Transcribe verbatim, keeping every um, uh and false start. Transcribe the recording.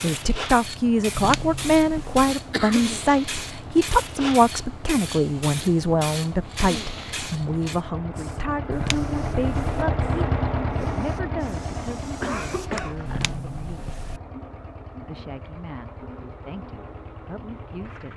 With tick-tock, he's a clockwork man and quite a funny sight. He puffs and walks mechanically when he's wound up tight. And we've a hungry tiger who his babies love to eat, but never does because he's knows better than meat. The Shaggy Man. We thanked him, but refused it.